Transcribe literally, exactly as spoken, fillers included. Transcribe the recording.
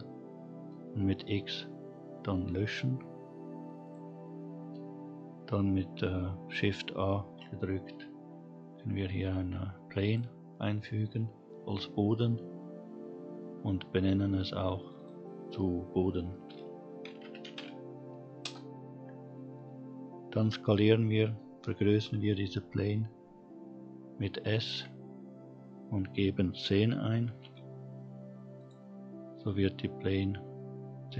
und mit X dann löschen, dann mit äh, Shift A gedrückt können wir hier ein Plane einfügen als Boden und benennen es auch zu Boden. Dann skalieren wir, vergrößern wir diese Plane mit S und geben zehn ein. So wird die Plane